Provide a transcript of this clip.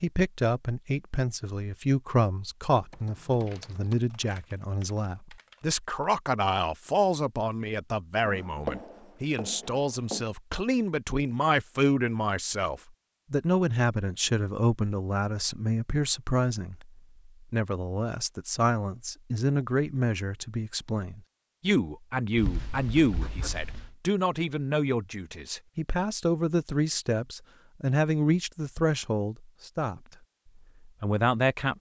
He picked up and ate pensively a few crumbs caught in the folds of the knitted jacket on his lap. "This crocodile falls upon me at the very moment. He installs himself clean between my food and myself." That no inhabitant should have opened a lattice may appear surprising. Nevertheless, that silence is in a great measure to be explained. "You, and you, and you," he said, "do not even know your duties." He passed over the 3 steps, and having reached the threshold, stopped. "And without their captain